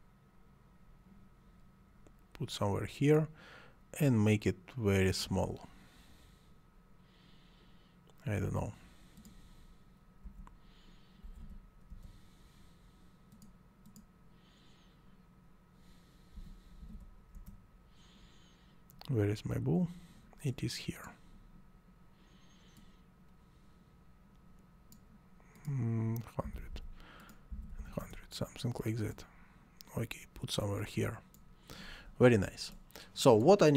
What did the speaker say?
Put somewhere here and make it very small. I don't know. Where is my bool? It is here. $100, something like that. Okay, put somewhere here. Very nice. So what I need